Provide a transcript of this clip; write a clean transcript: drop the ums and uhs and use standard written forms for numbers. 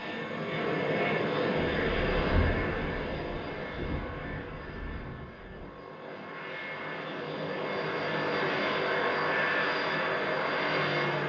(no speech)